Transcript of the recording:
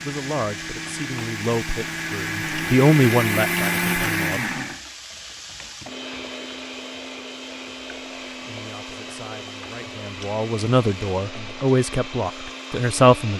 was a large but exceedingly low-pitched room, the only one left out of the mob. On the opposite side, on the right-hand wall, was another door, always kept locked, to herself and the